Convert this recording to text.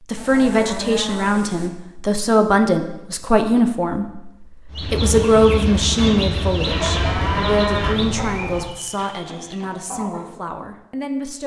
The ferny vegetation round him, though so abundant, was quite uniform. It was a grove of machine-made foliage, a world of green triangles with saw edges and not a single flower. And then bestowed